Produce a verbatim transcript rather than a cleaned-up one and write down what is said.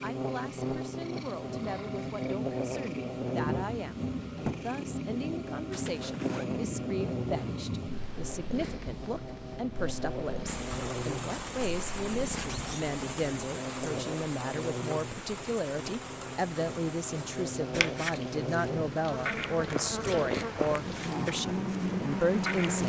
I'm the last person in the world to meddle with what don't concern me, that I am." Thus ending the conversation, Miss Greeb vanished, with significant look and pursed up lips. "In what ways will mystery?" demanded Denzil, approaching the matter with more particularity. Evidently this intrusive little body did not know Bella, or his story, or passion and burnt incense.